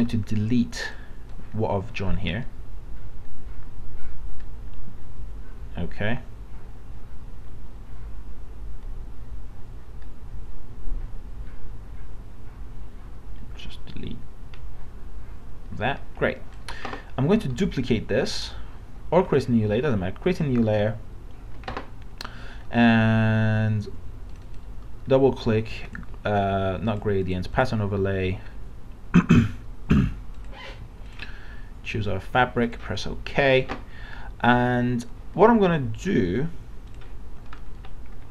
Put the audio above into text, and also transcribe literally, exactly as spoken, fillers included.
to delete what I've drawn here. Okay. Just delete that. Great. I'm going to duplicate this or create a new layer, doesn't matter. Create a new layer and double click, uh, not gradient, pattern overlay. Choose our fabric, press OK. And what I'm going to do